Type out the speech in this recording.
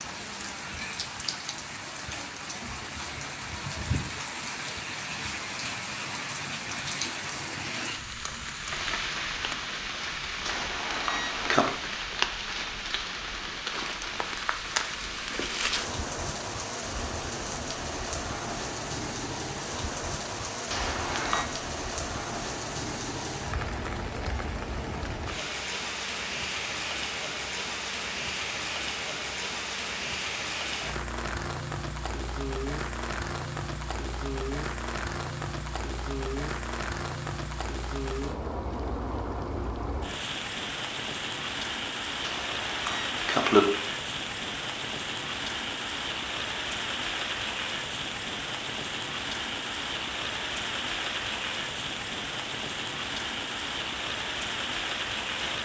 Come. Couple of